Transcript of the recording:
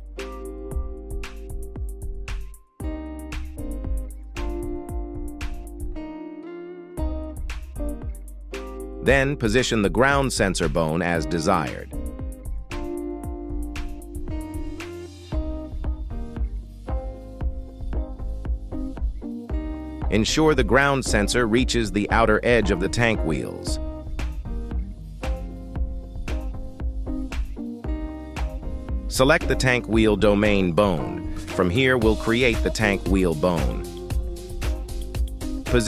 Then position the ground sensor bone as desired. Ensure the ground sensor reaches the outer edge of the tank wheels. Select the tank wheel domain bone. From here, we'll create the tank wheel bone.